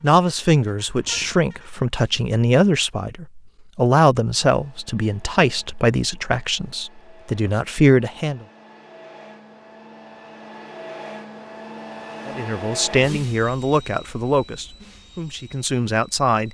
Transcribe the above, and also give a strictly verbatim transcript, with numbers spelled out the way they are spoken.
Nava's fingers, which shrink from touching any other spider, allow themselves to be enticed by these attractions. They do not fear to handle. At intervals, standing here on the lookout for the locust, whom she consumes outside